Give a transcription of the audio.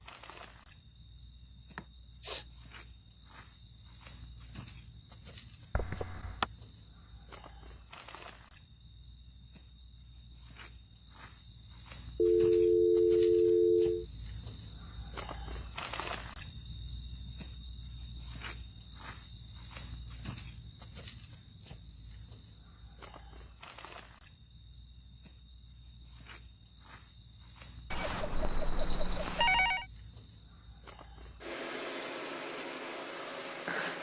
(no speech)